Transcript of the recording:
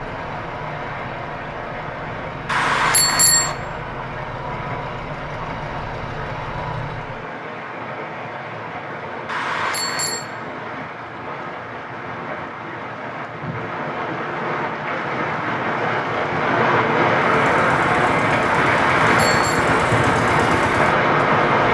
(no speech)